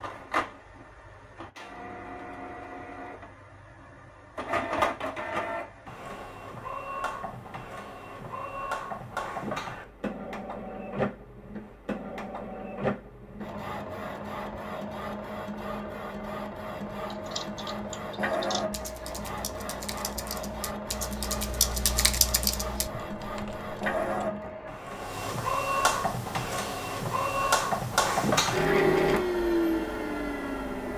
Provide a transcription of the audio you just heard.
(no speech)